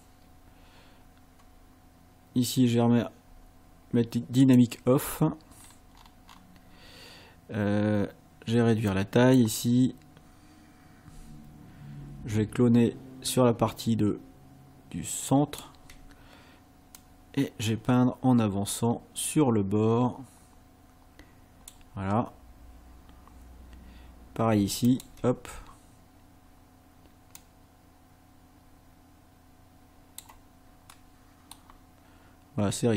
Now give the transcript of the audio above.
Ici, je vais mettre dynamique off. Je vais réduire la taille ici. Je vais cloner sur la partie du centre. Et je vais peindre en avançant sur le bord. Voilà. Pareil ici. Hop. Voilà, c'est